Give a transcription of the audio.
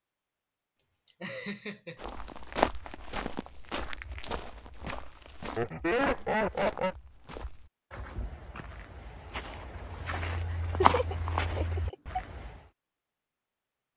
(no speech)